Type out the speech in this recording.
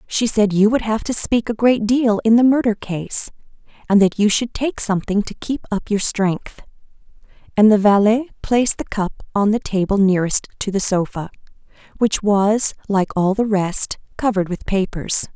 She said you would have to speak a great deal in the murder case, and that you should take something to keep up your strength. And the valet placed the cup on the table nearest to the sofa, which was, like all the rest, covered with papers.